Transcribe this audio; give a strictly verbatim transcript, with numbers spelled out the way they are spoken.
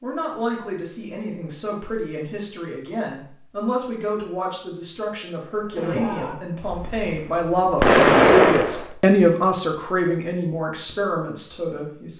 We're not likely to see anything so pretty in history again, unless we go to watch the destruction of Herculaneum and Pompeii by lava from Vesuvius. Any of us are craving any more experiments, Toto, he said.